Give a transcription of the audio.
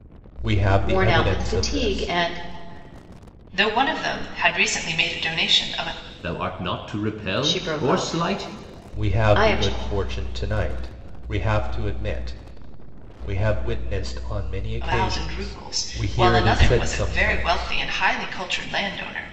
We have the evidence of fatigue and... Though one of them had recently made a donation of a... Thou art not to repel or slight. We have the good fortune tonight. We have to admit. We have witnessed on many occasions. 1,000 rubles. We hear it is said sometimes. While another was a very wealthy and highly cultured landowner.